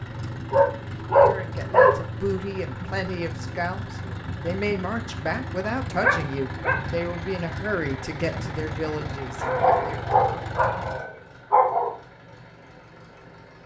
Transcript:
and get lots of booty and plenty of scalps, they may march back without touching you. They will be in a hurry to get to their villages.